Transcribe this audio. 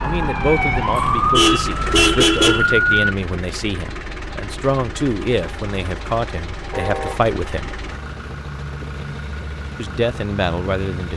I mean that both of them ought to be quick to see, swift to overtake the enemy when they see him, and strong too if, when they have caught him, they have to fight with him. Choose death in battle rather than